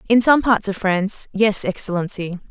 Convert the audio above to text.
In some parts of France, yes, Excellency.